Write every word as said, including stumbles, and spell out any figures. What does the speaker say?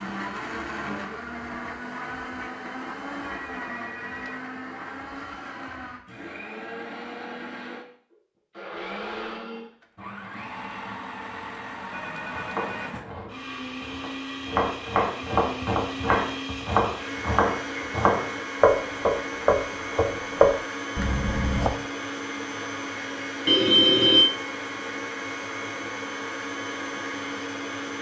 (no speech)